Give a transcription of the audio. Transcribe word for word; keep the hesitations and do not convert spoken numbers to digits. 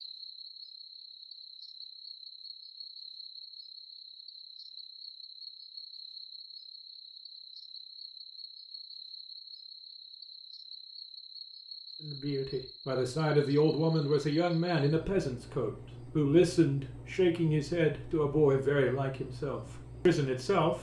Beauty. By the side of the old woman was a young man in a peasant's coat, who listened, shaking his head, to a boy very like himself. The prison itself